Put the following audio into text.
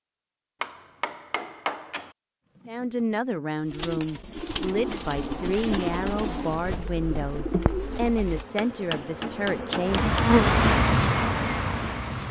Found another round room, lit by 3 narrow, barred windows, and in the center of this turret chamber